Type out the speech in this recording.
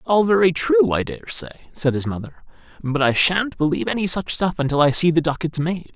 "All very true, I dare say," said his mother, "but I shan't believe any such stuff until I see the ducats made.